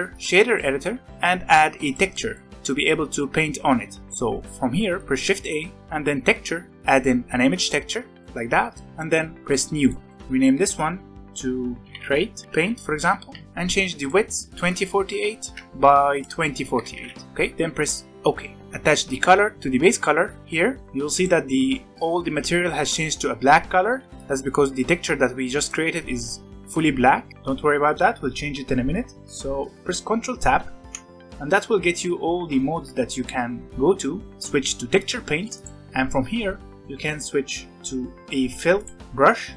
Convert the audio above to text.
shader editor and add a texture to be able to paint on it. So from here, press Shift A and then texture, add in an image texture like that, and then press new. Rename this one to Create Paint, for example, and change the width 2048 by 2048. Okay, then press OK. Attach the color to the base color. Here you'll see that all the material has changed to a black color. That's because the texture that we just created is fully black. Don't worry about that, we'll change it in a minute. So press Ctrl Tab, and that will get you all the modes that you can go to. Switch to texture paint, and from here you can switch to a fill brush